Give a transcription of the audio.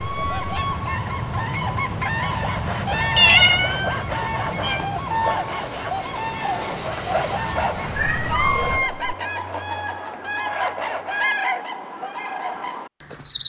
(no speech)